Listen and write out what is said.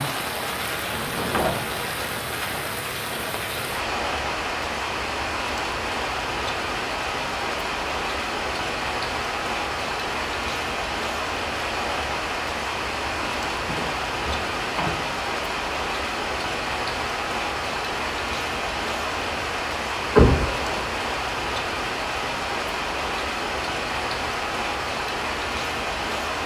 (no speech)